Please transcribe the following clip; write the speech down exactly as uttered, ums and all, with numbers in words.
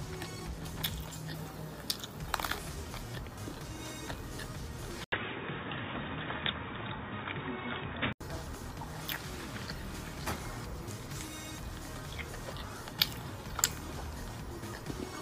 (no speech)